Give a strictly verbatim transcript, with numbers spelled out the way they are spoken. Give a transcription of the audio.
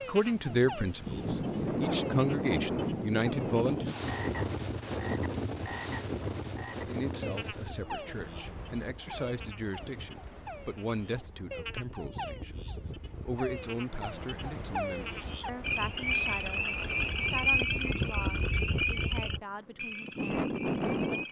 According to their principles, each congregation united voluntarily in itself a separate church, and exercised a jurisdiction, but one destitute of temporal sanctions, over its own pastor and its own members. Back in the shadow, he sat on a huge log, his head bowed between his hands, listening.